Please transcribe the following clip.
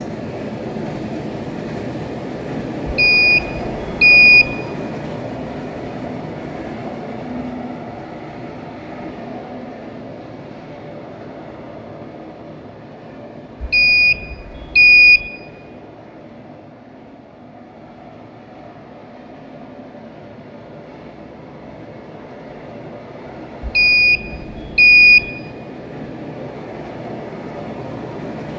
(no speech)